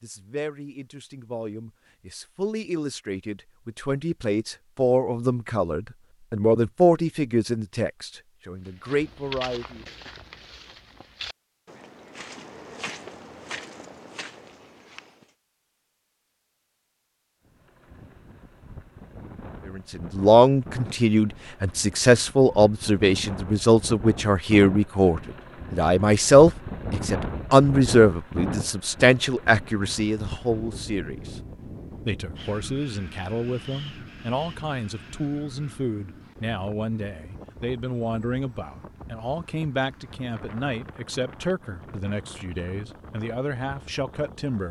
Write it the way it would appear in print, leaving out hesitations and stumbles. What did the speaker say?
This very interesting volume is fully illustrated with 20 plates, 4 of them colored, and more than 40 figures in the text, showing the great variety. In long continued and successful observations, the results of which are here recorded, and I myself accept unreservedly the substantial accuracy of the whole series. They took horses and cattle with them, and all kinds of tools and food. Now, one day, they had been wandering about, and all came back to camp at night except Tyrker for the next few days, and the other half shall cut timber.